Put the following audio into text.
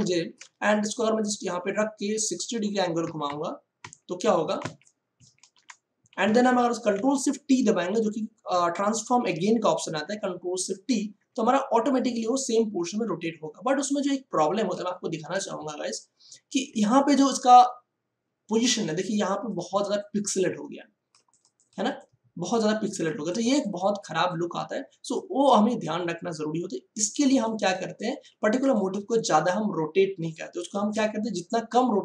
And इसको अगर मैं जस्ट यहाँ पे रख के 60 डिग्री एंगल घुमाऊंगा तो क्या होगा, एंड देन हम अगर कंट्रोल शिफ्ट टी दबाएंगे जो कि ट्रांसफॉर्म अगेन का ऑप्शन आता है, कंट्रोल शिफ्ट टी, तो हमारा ऑटोमेटिकली वो सेम पोर्शन में रोटेट होगा। बट उसमें जो एक प्रॉब्लम होता है मैं आपको दिखाना चाहूंगा गाइस कि यहाँ पे जो इसका पोजीशन है, देखिए यहाँ पे बहुत ज्यादा पिक्सेलेट हो गया है ना, बहुत ज्यादा पिक्सेलेट हो गया, तो ये एक बहुत खराब लुक आता है। सो वो हमें ध्यान रखना जरूरी होता है। इसके लिए हम क्या करते हैं, पर्टिकुलर मोटिव को ज्यादा हम रोटेट नहीं करते, उसको हम क्या करते हैं जितना कम